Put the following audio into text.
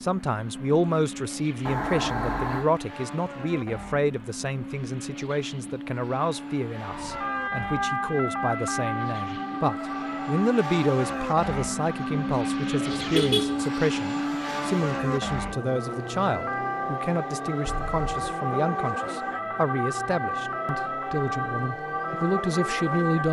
Sometimes we almost receive the impression that the neurotic is not really afraid of the same things and situations that can arouse fear in us, and which he calls by the same name. But when the libido is part of a psychic impulse which has experienced suppression, similar conditions to those of the child, who cannot distinguish the conscious from the unconscious, are re-established. Diligent woman. It looked as if she had nearly done